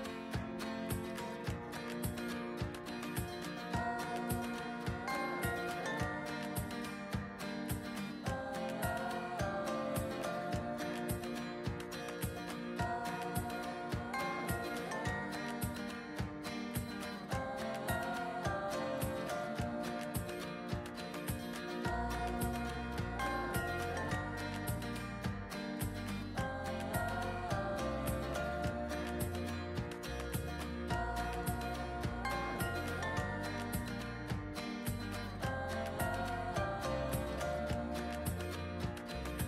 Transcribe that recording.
(no speech)